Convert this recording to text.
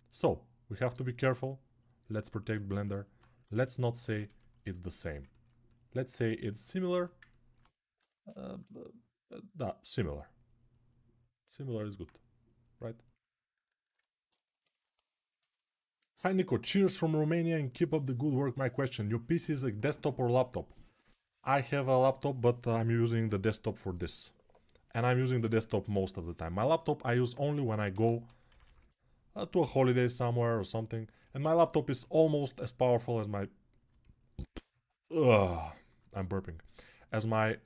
So, we have to be careful. Let's protect Blender. Let's not say it's the same. Let's say it's similar. Similar. Similar is good, right? Hi Nico, cheers from Romania and keep up the good work. My question, your PC is a desktop or laptop? I have a laptop, but I'm using the desktop for this. And I'm using the desktop most of the time. My laptop I use only when I go to a holiday somewhere or something. And my laptop is almost as powerful as my... I'm burping. As my